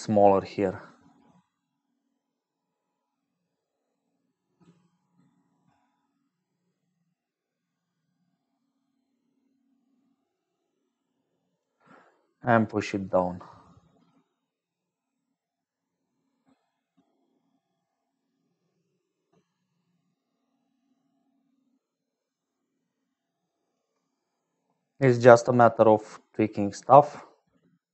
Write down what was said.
smaller here. And push it down. It's just a matter of tweaking stuff.